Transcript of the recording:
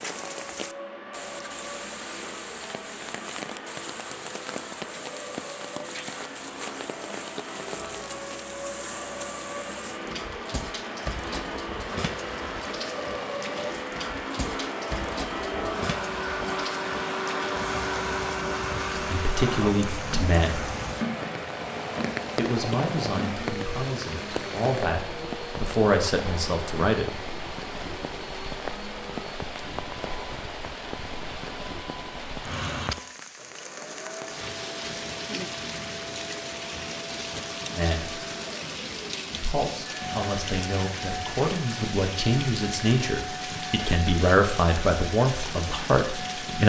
particularly men. It was my design to comprise in it all that before I set myself to write it. Men repulsed unless they know that according as the blood changes its nature, it can be rarefied by the warmth of the heart